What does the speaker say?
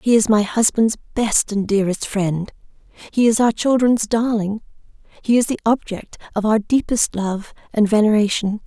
He is my husband's best and dearest friend. He is our children's darling. He is the object of our deepest love and veneration.